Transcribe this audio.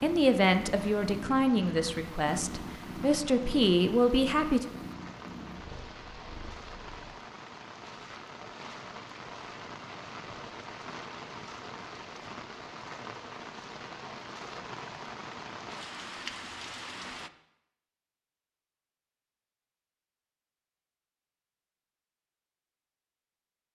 In the event of your declining this request, Mr. P will be happy to...